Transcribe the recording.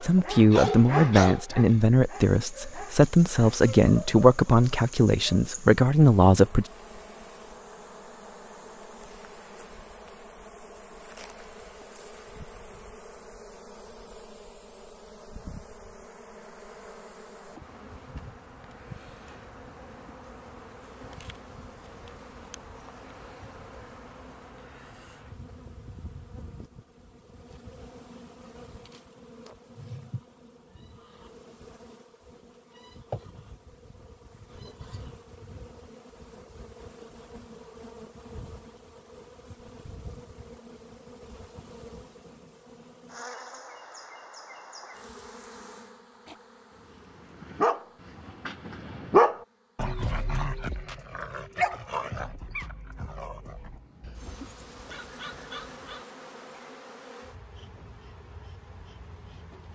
Some few of the more advanced and inveterate theorists set themselves again to work upon calculations regarding the laws of